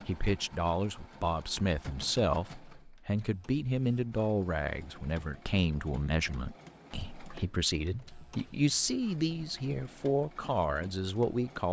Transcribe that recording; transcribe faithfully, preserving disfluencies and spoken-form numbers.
He pitched dollars with Bob Smith himself, and could beat him into doll rags whenever it came to a measurement. He proceeded, "You see, these here four cards is what we call